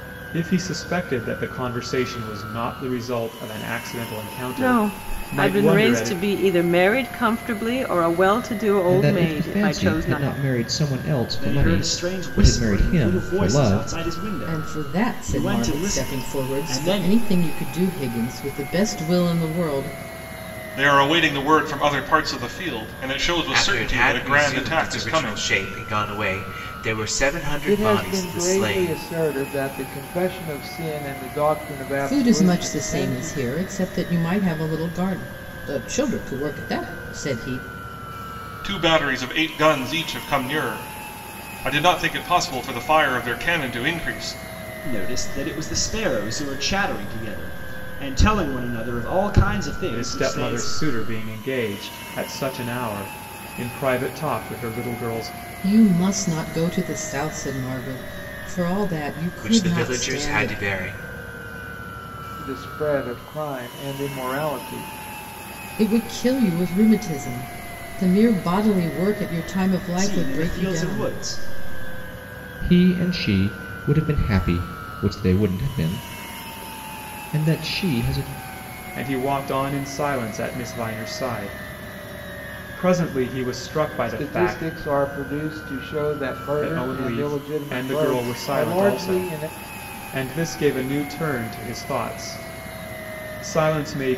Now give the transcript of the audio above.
If he suspected that the conversation was not the result of an accidental encounter... No, I've been raised to be either married comfortably or a well-to-do old maid if I chose not. Not married someone else for money, but had married him for love. And for that, said Margaret, stepping forwards, anything you could do, Higgins, with the best will in the world. They are awaiting the word from other parts of the field, and it shows with certainty that a grand attack is coming. Shape had gone away. There were 700 bodies of the slain. It has been gravely asserted that the confession of sin and the doctrine of absolution... Food is much the same as here, except that you might have a little garden. The children could work at that, said he. 2 batteries of 8 guns each have come nearer. I did not think it possible for the fire of their cannon to increase. Noticed that it was the sparrows who were chattering together, and telling one another of all kinds of things. His stepmother's suitor being engaged, at such an hour, in private talk with her little girls. You must not go to the south, said Margaret. For all that, you could not stand it. Which the villagers had to bury. The spread of crime and immorality. It would kill you with rheumatism. The mere bodily work at your time of life would break you down. He and she would have been happy, which they wouldn't have been. And that she has a... And he walked on in silence at Miss Viner's side. Presently he was struck by the fact statistics are produced to show that murder and illegitimate and the girl were silent also. And this gave a new turn to his thoughts. Silence made